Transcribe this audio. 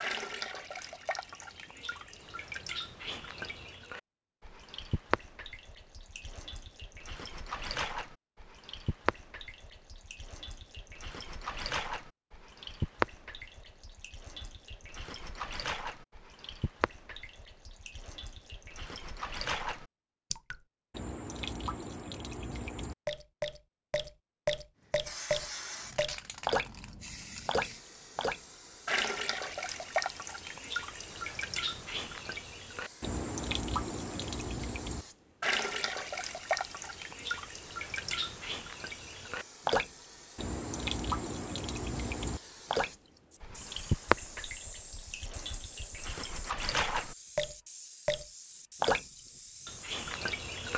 (no speech)